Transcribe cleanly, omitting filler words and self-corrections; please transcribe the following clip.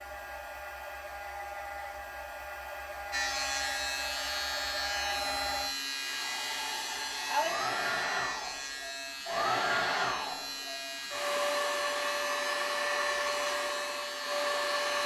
(no speech)